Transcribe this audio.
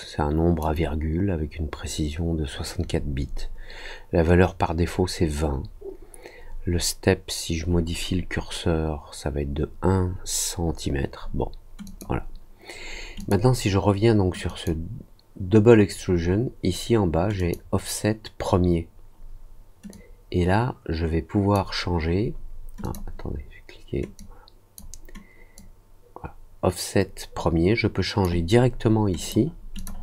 C'est un nombre à virgule avec une précision de 64 bits. La valeur par défaut c'est 20. Le step, si je modifie le curseur, ça va être de 1 cm. Bon, voilà. Maintenant, si je reviens donc sur ce double extrusion, ici en bas, j'ai offset premier. Et là, je vais pouvoir changer. Ah, attendez, je vais cliquer. Voilà. Offset premier, je peux changer directement ici.